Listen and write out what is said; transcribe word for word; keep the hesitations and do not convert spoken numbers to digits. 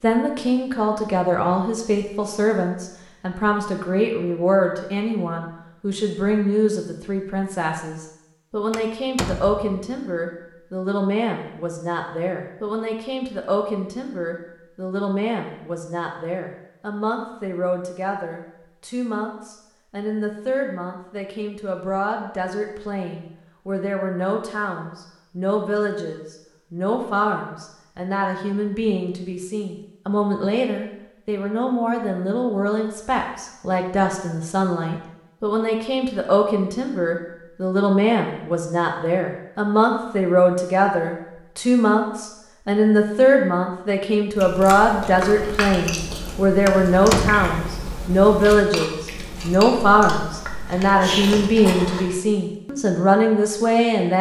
Then the king called together all his faithful servants and promised a great reward to anyone who should bring news of the three princesses. But when they came to the oaken timber, the little man was not there. But when they came to the oaken timber, the little man was not there. A month they rode together, two months, and in the third month they came to a broad desert plain where there were no towns, no villages, no farms, and not a human being to be seen. A moment later, they were no more than little whirling specks like dust in the sunlight. But when they came to the oaken timber, the little man was not there. A month they rode together, two months, and in the third month they came to a broad desert plain where there were no towns, no villages, no farms, and not a human being to be seen. And running this way and that